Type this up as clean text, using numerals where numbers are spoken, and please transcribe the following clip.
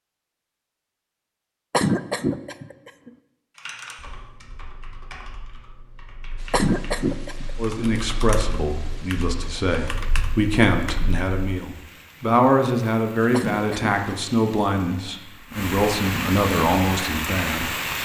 Was inexpressible, needless to say. We camped and had a meal. Bowers has had a very bad attack of snow blindness, and Wilson another almost as bad.